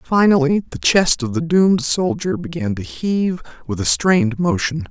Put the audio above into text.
Finally, the chest of the doomed soldier began to heave with a strained motion.